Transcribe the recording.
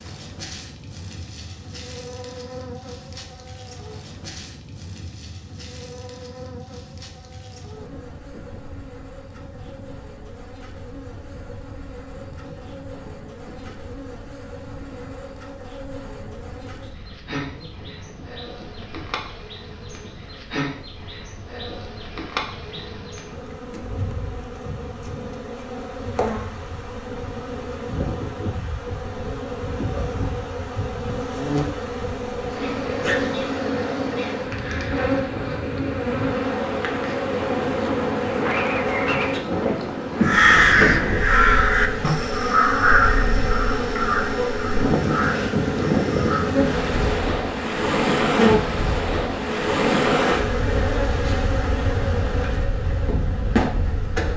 (no speech)